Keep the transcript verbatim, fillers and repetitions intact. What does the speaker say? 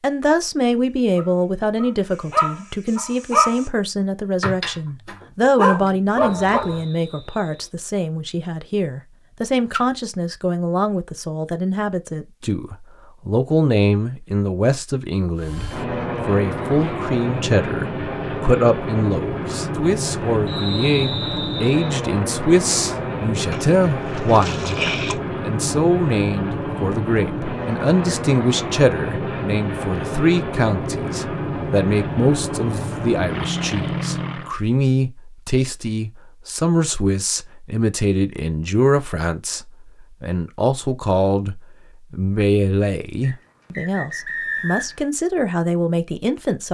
And thus may we be able, without any difficulty, to conceive the same person at the resurrection, though in a body not exactly in make or parts the same which he had here, the same consciousness going along with the soul that inhabits it. two. Local name in the west of England for a full cream cheddar put up in loaves. Swiss or Gruyere, aged in Swiss Neuchâtel wine, and so named for the grape. An undistinguished cheddar named for the three counties that make most of the Irish cheese. Creamy, tasty, summer Swiss, imitated in Jura, France, and also called Bélay. Anything else. Must consider how they will make the infant